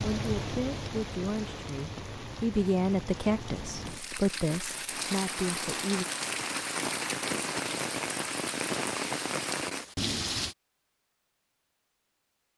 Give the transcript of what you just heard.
When he had finished with the orange tree, he began at the cactus, but this not being so easy.